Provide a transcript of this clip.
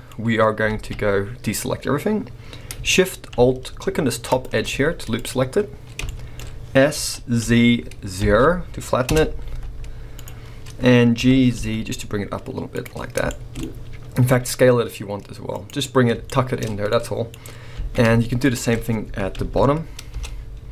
we are going to go deselect everything. Shift Alt, click on this top edge here to loop select it. SZ0 to flatten it. And GZ just to bring it up a little bit like that. In fact, scale it if you want as well. Just bring it, tuck it in there, that's all. And you can do the same thing at the bottom.